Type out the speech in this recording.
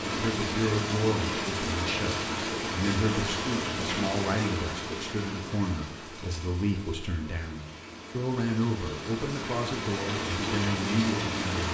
Griffith drew a door and quickly was shut, and then Griffith stooped to the small writing desk that stood in the corner as the leaf was turned down. Phil ran over, opened the closet door, and began immediately to